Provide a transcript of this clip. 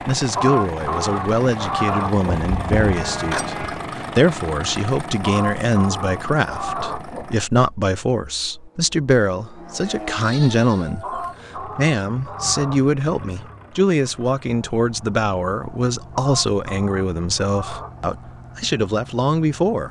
Mrs. Gilroy was a well-educated woman and very astute. Therefore, she hoped to gain her ends by craft, if not by force. Mr. Beryl, such a kind gentleman, ma'am, said you would help me. Julius, walking towards the bower, was also angry with himself. I should have left long before.